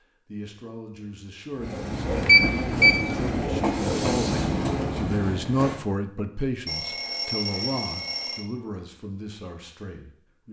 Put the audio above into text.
The astrologers assured themselves so there is naught for it but patience, till Allah deliver us from this our strait.